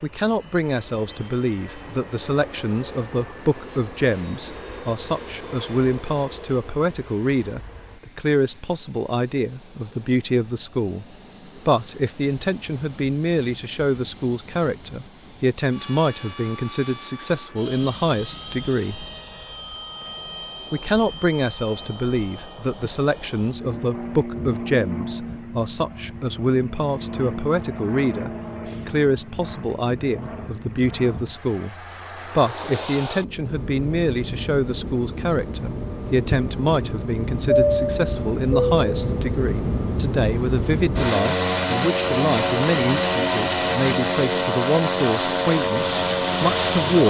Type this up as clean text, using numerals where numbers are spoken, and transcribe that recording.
We cannot bring ourselves to believe that the selections of the Book of Gems are such as will impart to a poetical reader the clearest possible idea of the beauty of the school. But if the intention had been merely to show the school's character, the attempt might have been considered successful in the highest degree. We cannot bring ourselves to believe that the selections of the Book of Gems are such as will impart to a poetical reader the clearest possible idea of the beauty of the school. But if the intention had been merely to show the school's character, the attempt might have been considered successful in the highest degree. Today, with a vivid delight, in which delight in many instances may be traced to the one source of quaintness, much of war